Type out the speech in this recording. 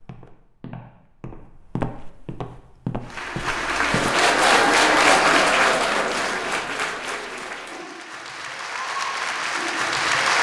(no speech)